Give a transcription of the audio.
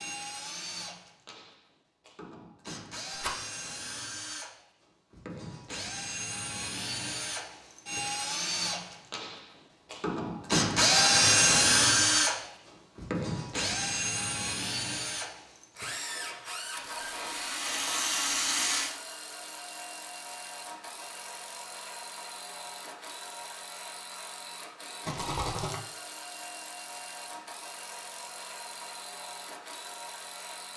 (no speech)